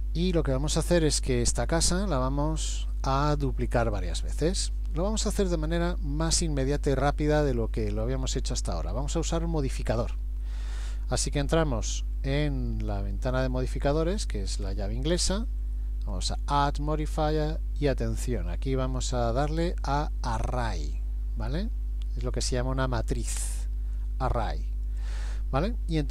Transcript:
Y lo que vamos a hacer es que esta casa la vamos a duplicar varias veces. Lo vamos a hacer de manera más inmediata y rápida de lo que lo habíamos hecho hasta ahora. Vamos a usar un modificador. Así que entramos en la ventana de modificadores, que es la llave inglesa. Vamos a Add Modifier y atención, aquí vamos a darle a Array, ¿vale? Es lo que se llama una matriz, Array, ¿vale? Y